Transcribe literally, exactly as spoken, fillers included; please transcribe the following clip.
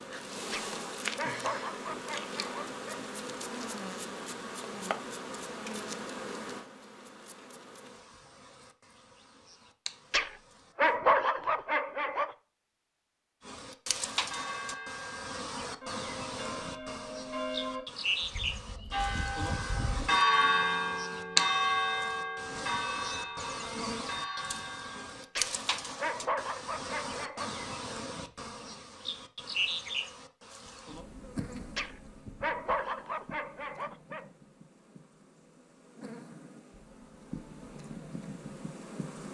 (no speech)